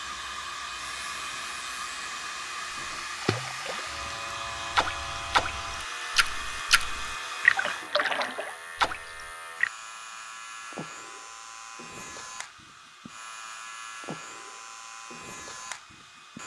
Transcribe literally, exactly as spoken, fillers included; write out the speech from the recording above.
(no speech)